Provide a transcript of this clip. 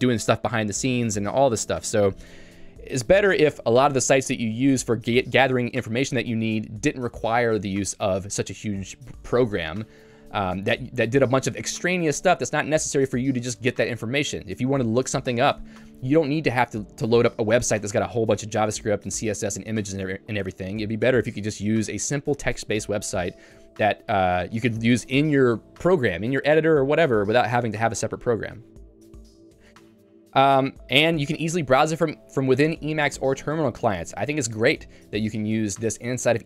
doing stuff behind the scenes and all this stuff. So it's better if a lot of the sites that you use for gathering information that you need didn't require the use of such a huge program that did a bunch of extraneous stuff that's not necessary for you to just get that information. If you want to look something up, you don't need to have to load up a website that's got a whole bunch of JavaScript and CSS and images and everything. It'd be better if you could just use a simple text-based website that you could use in your program, in your editor or whatever, without having to have a separate program. And you can easily browse it from within Emacs or terminal clients. I think it's great that you can use this inside of